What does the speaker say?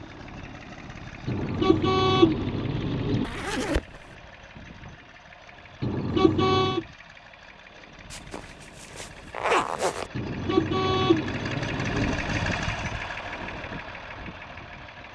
(no speech)